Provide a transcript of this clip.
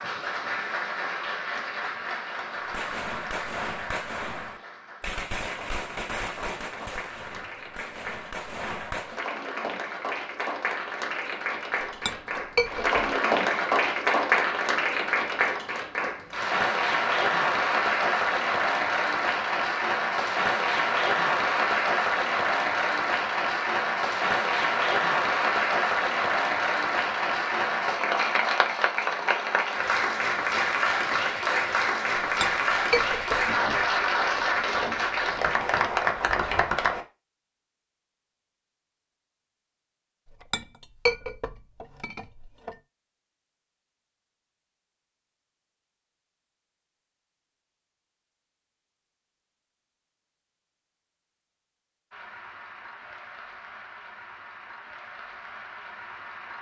(no speech)